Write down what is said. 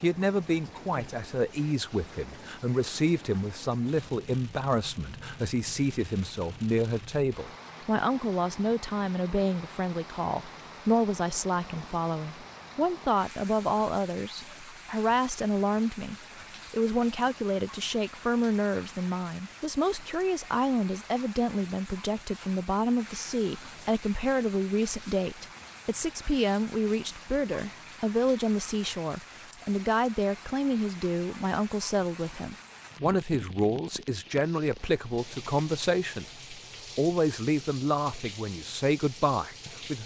She had never been quite at her ease with him, and received him with some little embarrassment as he seated himself near her table. My uncle lost no time in obeying the friendly call, nor was I slack in following. One thought, above all others, harassed and alarmed me. It was one calculated to shake firmer nerves than mine. This most curious island has evidently been projected from the bottom of the sea at a comparatively recent date. At 6 p.m. we reached Burdur, a village on the seashore, and the guide there claiming his due, my uncle settled with him. One of his rules is generally applicable to conversation. Always leave them laughing when you say goodbye, with